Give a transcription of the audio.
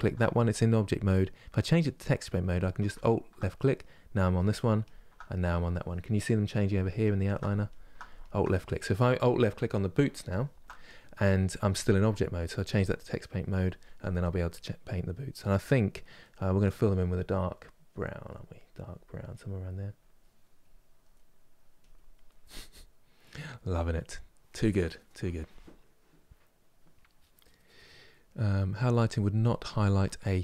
click that one, it's in object mode. If I change it to text mode, I can just Alt left click. Now I'm on this one, and now I'm on that one. Can you see them changing over here in the outliner? Alt left click. So if I Alt left click on the boots now, and I'm still in object mode, so I change that to text paint mode, and then I'll be able to paint the boots. And I think we're going to fill them in with a dark brown, aren't we? Dark brown, somewhere around there. Loving it. Too good, too good. How lighting would not highlight a